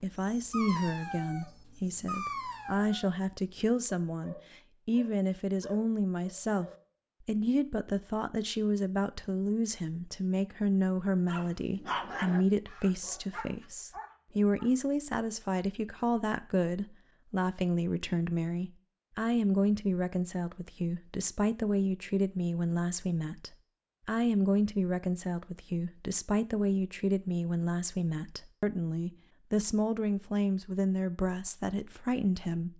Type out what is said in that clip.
"If I see her again," he said, "I shall have to kill someone, even if it is only myself." It needed but the thought that she was about to lose him to make her know her malady and meet it face to face. "You are easily satisfied if you call that good," laughingly returned Mary. "I am going to be reconciled with you, despite the way you treated me when last we met. Certainly, the smouldering flames within their breast that had frightened him